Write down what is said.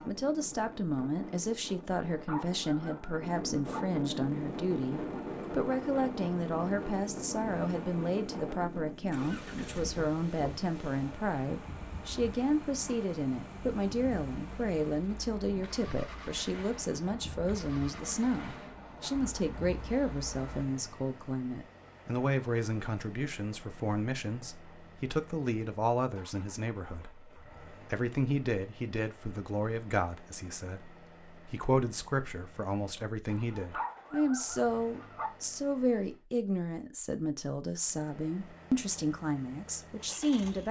Matilda stopped a moment, as if she thought her confession had perhaps infringed on her duty, but recollecting that all her past sorrow had been laid to the proper account, which was her own bad temper and pride, she again proceeded in it. "But, my dear Ellen, pray lend Matilda your tippet, for she looks as much frozen as the snow. She must take great care of herself in this cold climate." In the way of raising contributions for foreign missions, he took the lead of all others in his neighborhood. Everything he did for the glory of God, as he said. He quoted Scripture for almost everything he did. "I am so very ignorant," said Matilda, sobbing. Interesting climax, which seemed about